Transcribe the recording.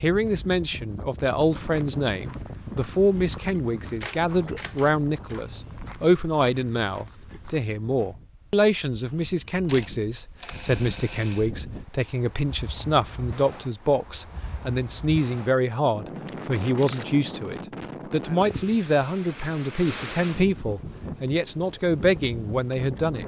Hearing this mention of their old friend's name, the 4 Miss Kenwigses gathered round Nicholas, open-eyed and mouthed, to hear more. "Relations of Mrs. Kenwigs's," said Mr. Kenwigs, taking a pinch of snuff from the doctor's box, and then sneezing very hard, for he wasn't used to it, "that might leave their £100 apiece to 10 people, and yet not go begging when they had done it.